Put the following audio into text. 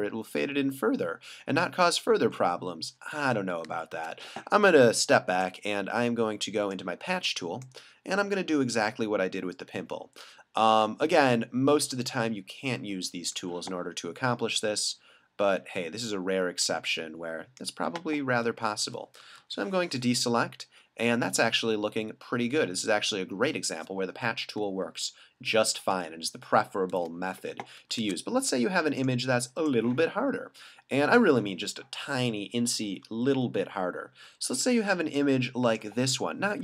it will fade it in further and not cause further problems. I don't know about that. I'm going to step back and I'm going to go into my patch tool and I'm going to do exactly what I did with the pimple. Again, most of the time you can't use these tools in order to accomplish this, but hey, this is a rare exception where it's probably rather possible. So I'm going to deselect, and that's actually looking pretty good. This is actually a great example where the patch tool works just fine and is the preferable method to use. But let's say you have an image that's a little bit harder, and I really mean just a tiny, incy little bit harder. So let's say you have an image like this one. Now,